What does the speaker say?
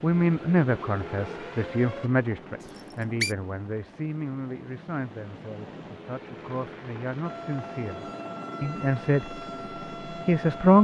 Women never confess the fear of the magistrates, and even when they seemingly resign themselves to such a cause, they are not sincere. And said, "He is a strong